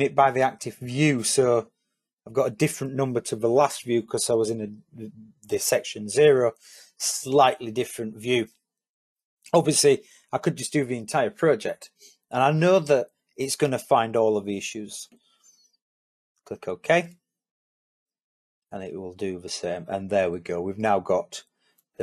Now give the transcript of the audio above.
it by the active view, so I've got a different number to the last view because I was in the section 0, slightly different view. Obviously, I could just do the entire project, and I know that it's going to find all of the issues. Click OK, and it will do the same. And there we go. We've now got